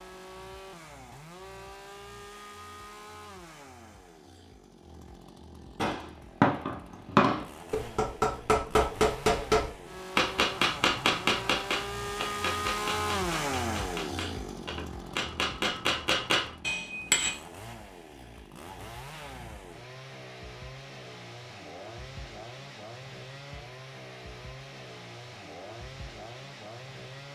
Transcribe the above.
(no speech)